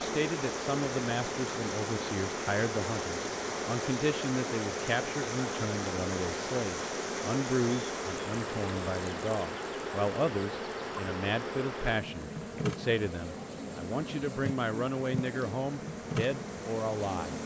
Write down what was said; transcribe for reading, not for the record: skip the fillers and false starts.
stated that some of the masters and overseers hired the hunters on condition that they would capture and return the runaway slaves, unbruised and untorn by their dogs, while others, in a mad fit of passion, would say to them, "I want you to bring my runaway nigger home, dead or alive."